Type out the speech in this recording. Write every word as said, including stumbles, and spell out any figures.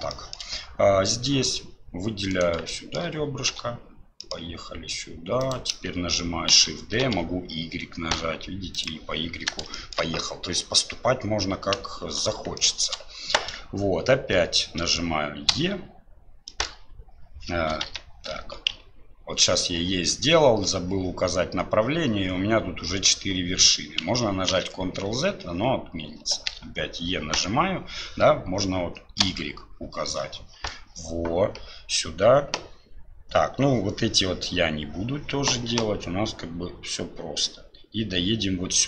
Так, а здесь выделяю сюда ребрышко. Поехали сюда. Теперь нажимаю Shift D, могу Y нажать, видите, и по Y поехал. То есть поступать можно как захочется. Вот, опять нажимаю E. А, так. Вот сейчас я E сделал, забыл указать направление, и у меня тут уже четыре вершины. Можно нажать контрол зет, оно отменится. Опять E нажимаю, да, можно вот Y указать. Вот, сюда. Так, ну вот эти вот я не буду тоже делать, у нас как бы все просто. И доедем вот сюда.